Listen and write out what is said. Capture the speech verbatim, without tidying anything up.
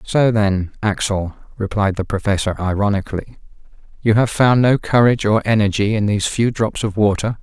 "So then, Axel," replied the professor ironically, "you have found no courage or energy in these few drops of water?